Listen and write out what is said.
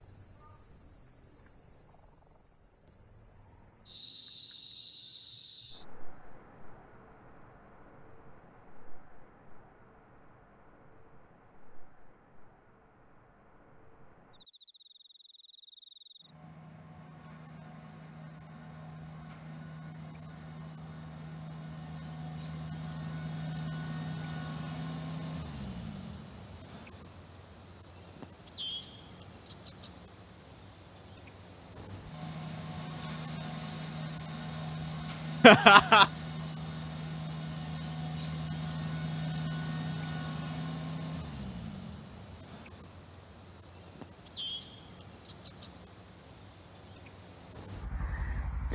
(no speech)